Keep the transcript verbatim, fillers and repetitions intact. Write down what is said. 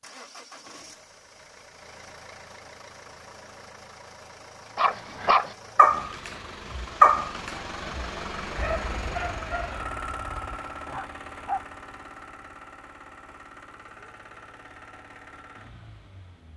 (no speech)